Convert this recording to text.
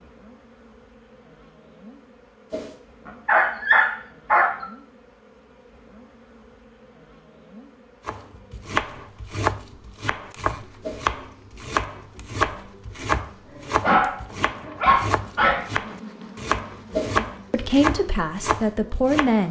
It came to pass that the poor man